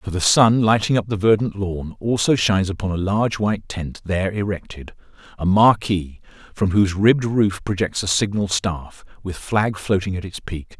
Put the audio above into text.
for the sun lighting up the verdant lawn also shines upon a large white tent there erected, a marquee from whose ribbed roof projects a signal staff, with flag floating at its peak.